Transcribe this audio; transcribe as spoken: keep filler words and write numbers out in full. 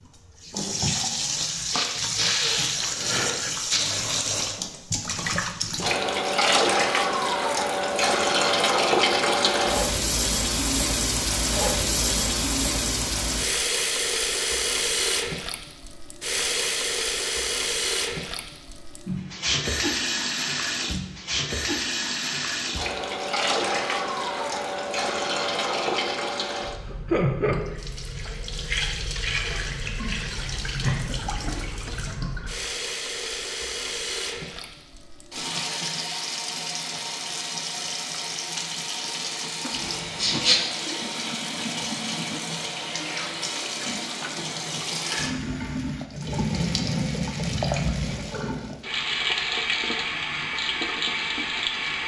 (no speech)